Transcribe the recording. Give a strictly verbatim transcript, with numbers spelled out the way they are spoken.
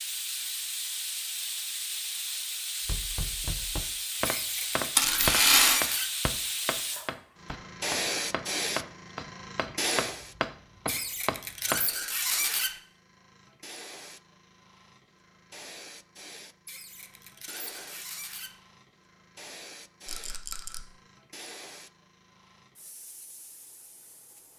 (no speech)